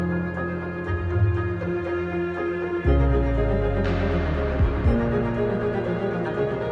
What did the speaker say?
(no speech)